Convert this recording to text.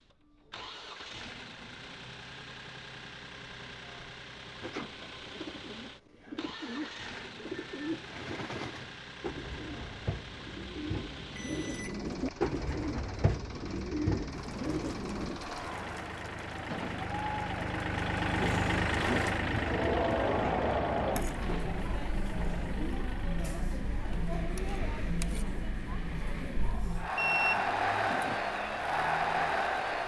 (no speech)